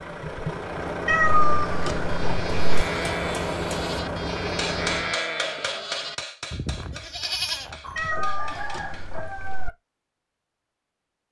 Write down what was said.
(no speech)